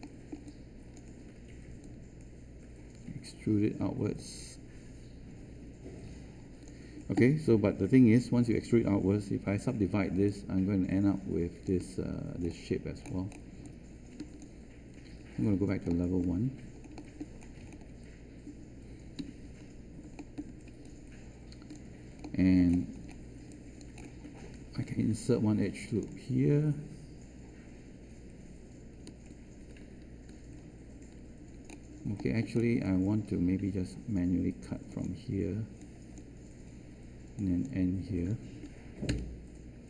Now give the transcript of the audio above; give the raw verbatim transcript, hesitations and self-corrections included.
extrude it outwards. Okay, so but the thing is, once you extrude outwards, if I subdivide this, I'm going to end up with this uh, this shape as well. I'm going to go back to level one. And I can insert one edge loop here. Okay, actually I want to maybe just manually cut from here and then end here.